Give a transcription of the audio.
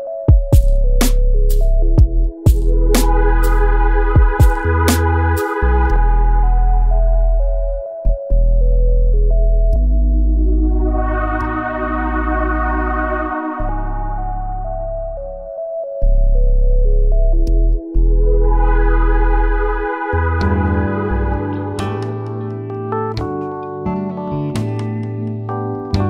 (no speech)